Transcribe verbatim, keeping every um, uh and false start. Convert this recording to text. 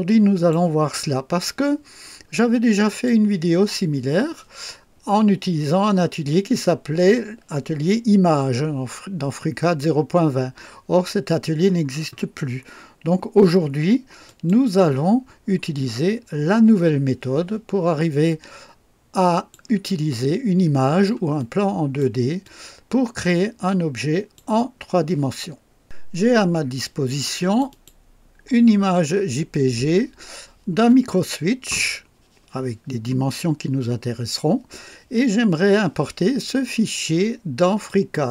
Aujourd'hui, nous allons voir cela parce que j'avais déjà fait une vidéo similaire en utilisant un atelier qui s'appelait atelier image dans FreeCAD zéro point vingt. Or, cet atelier n'existe plus. Donc aujourd'hui, nous allons utiliser la nouvelle méthode pour arriver à utiliser une image ou un plan en deux D pour créer un objet en trois dimensions. J'ai à ma disposition une image J P G d'un microswitch avec des dimensions qui nous intéresseront et j'aimerais importer ce fichier dans FreeCAD.